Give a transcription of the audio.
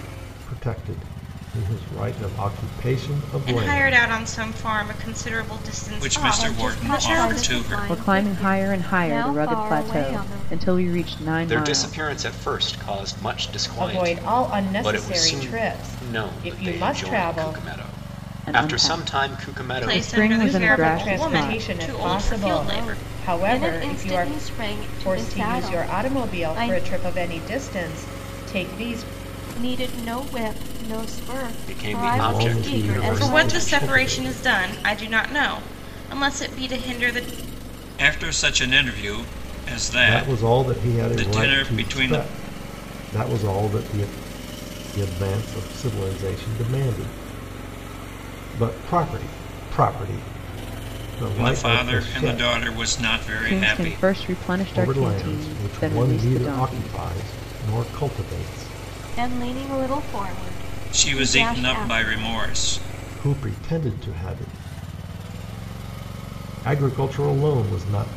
protected in his right of occupation of land. And hired out on some farm a considerable distance which Mr. Wharton offered to her. We're climbing higher and higher the rugged plateau until we reached 9 miles. Their disappearance at first caused much disquiet. Avoid all unnecessary trips. No, if you must travel. After some time, Cucametto spring was in a grassy spot. Too old for field labor. However, if you are forced to use your automobile for a trip of any distance, take these. Needed no whip, no spur. Became the object of universal. For what the separation is done, I do not know, unless it be to hinder the. After such an interview as that was all that he had. The dinner between the. That was all that the advance of civilization demanded. But property. The father and the daughter was not very happy. First replenished our canteens, then released the donkey. Occupies nor cultivates. And leaning a little forward, she was eaten up by remorse. Who pretended to have it? Agriculture alone was not